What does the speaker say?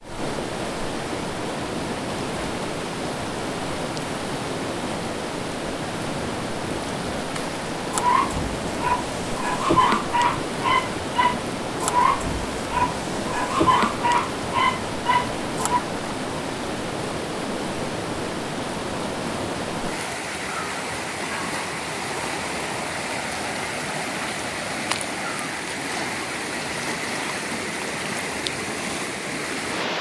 (no speech)